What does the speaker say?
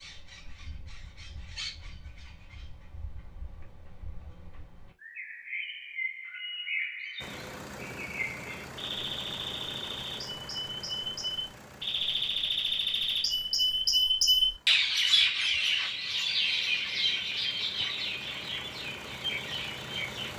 (no speech)